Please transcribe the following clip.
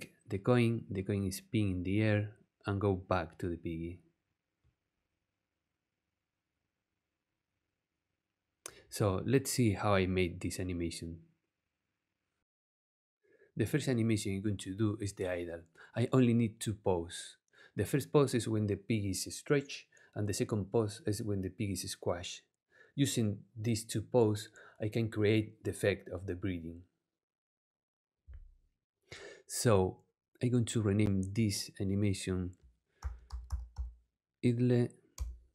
the coin is spin in the air and go back to the piggy. So let's see how I made this animation. The first animation I'm going to do is the idle. I only need 2 poses. The first pose is when the piggy is stretched, and the second pose is when the piggy is squashed. Using these 2 poses, I can create the effect of the breathing. So I'm going to rename this animation idle